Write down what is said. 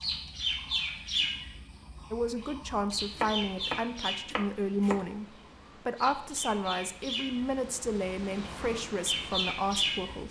There was a good chance of finding it untouched in the early morning, but after sunrise every minute's delay meant fresh risk from the arse portals.